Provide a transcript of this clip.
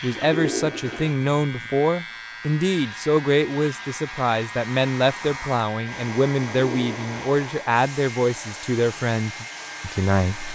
Was ever such a thing known before? Indeed, so great was the surprise that men left their plowing and women their weaving in order to add their voices to their friends. Tonight